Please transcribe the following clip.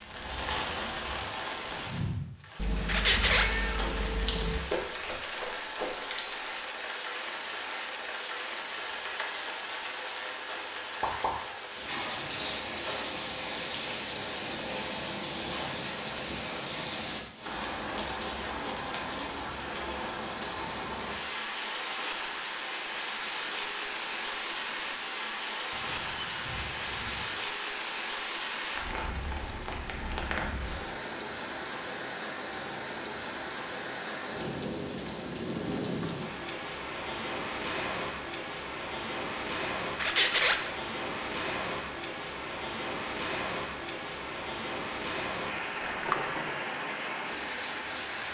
(no speech)